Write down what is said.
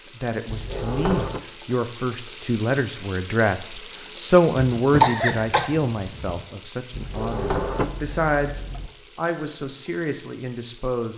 that it was to me your first 2 letters were addressed. So unworthy did I feel myself of such an honor. Besides, I was so seriously indisposed